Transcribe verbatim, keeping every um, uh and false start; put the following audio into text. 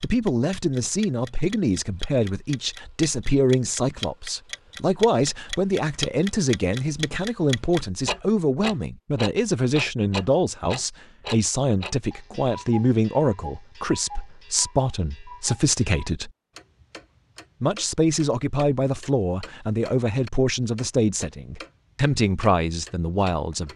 The people left in the scene are pygmies compared with each disappearing Cyclops. Likewise, when the actor enters again, his mechanical importance is overwhelming. But there is a physician in the doll's house, a scientific, quietly moving oracle, crisp, Spartan, sophisticated. Much space is occupied by the floor and the overhead portions of the stage setting. Tempting prize than the wilds of